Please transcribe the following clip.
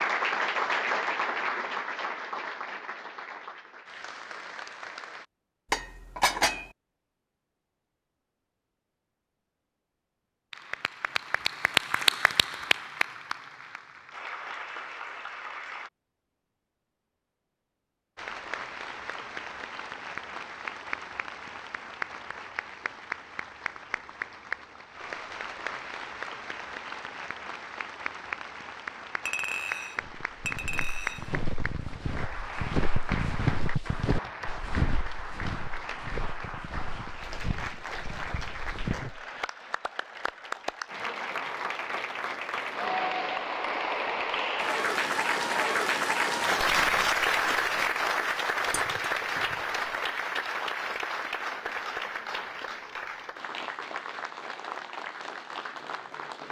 (no speech)